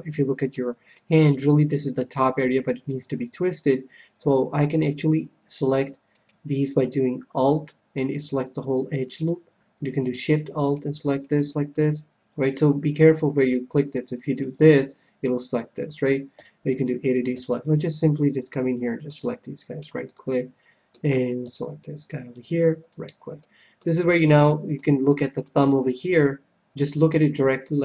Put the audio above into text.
If you look at your hand, really this is the top area, but it needs to be twisted. So I can actually select these by doing Alt, and it selects the whole edge loop. You can do Shift Alt and select this like this, right? So be careful where you click this. If you do this, it will select this, right? Or you can do A to D select. Or just simply just come in here and just select these guys, right click and select this guy over here, right click. This is where you can look at the thumb over here. Just look at it directly